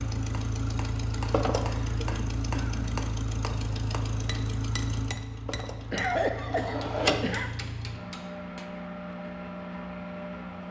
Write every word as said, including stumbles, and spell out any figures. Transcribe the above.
(no speech)